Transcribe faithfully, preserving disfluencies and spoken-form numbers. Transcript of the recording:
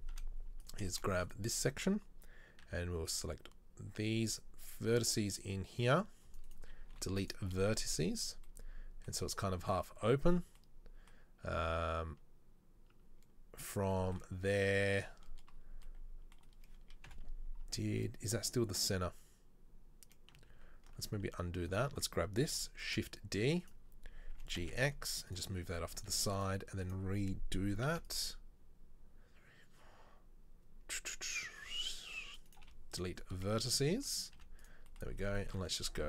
is grab this section and we'll select these vertices in here, delete vertices, and so it's kind of half open. Um, from there, did is that still the center? Let's maybe undo that. Let's grab this, Shift D, G X, and just move that off to the side, and then redo that. Delete vertices. There we go, and let's just go